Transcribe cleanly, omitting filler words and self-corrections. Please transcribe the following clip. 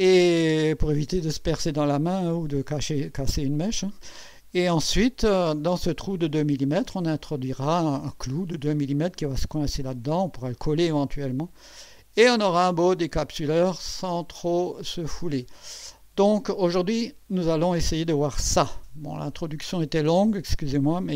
et pour éviter de se percer dans la main ou de casser une mèche. Et ensuite, dans ce trou de 2 mm, on introduira un clou de 2 mm qui va se coincer là-dedans, on pourra le coller éventuellement. Et on aura un beau décapsuleur sans trop se fouler. Donc aujourd'hui, nous allons essayer de voir ça. Bon, l'introduction était longue, excusez-moi, mais